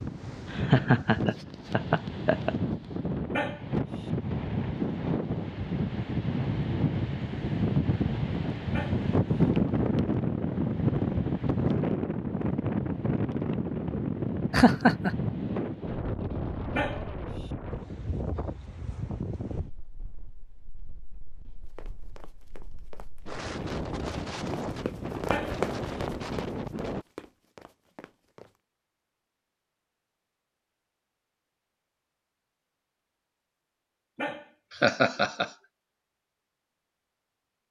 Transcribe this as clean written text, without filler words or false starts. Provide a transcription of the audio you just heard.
(no speech)